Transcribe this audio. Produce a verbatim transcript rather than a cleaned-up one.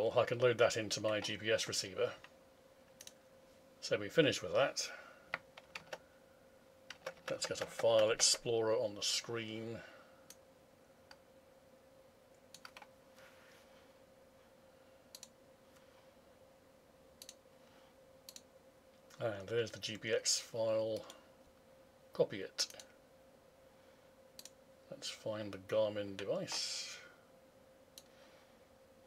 I can load that into my G P S receiver. So we finish with that. Let's get a file explorer on the screen. And there's the G P X file. Copy it. Let's find the Garmin device.